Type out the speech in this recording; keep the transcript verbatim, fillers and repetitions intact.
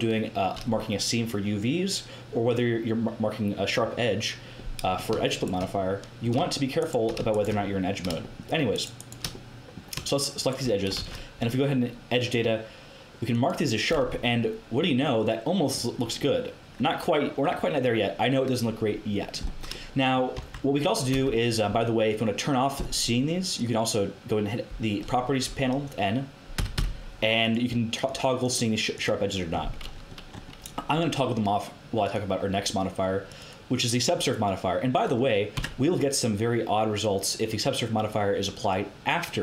doing uh, marking a seam for U Vs, or whether you're, you're marking a sharp edge uh, for edge split modifier, you want to be careful about whether or not you're in edge mode. Anyways, so let's select these edges, and if we go ahead and edge data, we can mark these as sharp, and what do you know, that almost looks good. Not quite, we're not quite there yet. I know it doesn't look great yet. Now, what we can also do is, uh, by the way, if you want to turn off seeing these, you can also go and hit the properties panel, N, and you can toggle seeing these sh sharp edges or not. I'm going to toggle them off while I talk about our next modifier, which is the subsurf modifier. And by the way, we'll get some very odd results if the subsurf modifier is applied after